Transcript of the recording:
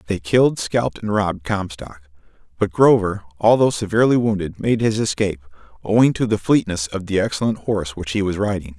They killed, scalped, and robbed Comstock. But Grover, although severely wounded, made his escape, owing to the fleetness of the excellent horse which he was riding.